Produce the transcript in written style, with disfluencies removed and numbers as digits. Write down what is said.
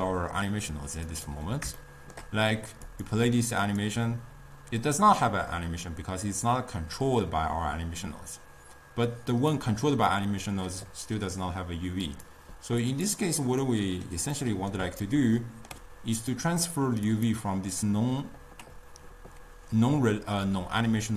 our animations at this moment. Like you play this animation, it does not have an animation because it's not controlled by our animation nodes. But the one controlled by animation nodes still does not have a UV. So in this case, what we essentially would like to do is to transfer the UV from this non-animation